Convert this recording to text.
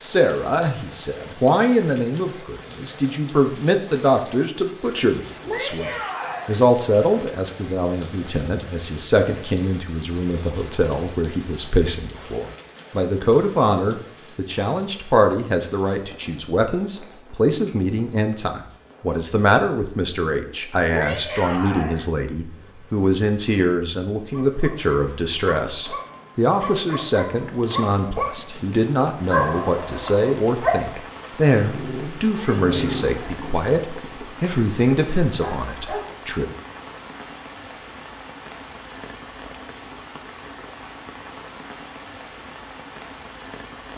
"Sarah," he said, "why in the name of goodness did you permit the doctors to butcher me this way?" "Is all settled?" asked the valiant lieutenant as his second came into his room at the hotel where he was pacing the floor. "By the code of honor, the challenged party has the right to choose weapons, place of meeting, and time." "What is the matter with Mr. H?" I asked on meeting his lady, who was in tears and looking the picture of distress. The officer's second was nonplussed. He did not know what to say or think. "There, do for mercy's sake be quiet. Everything depends upon it." "True."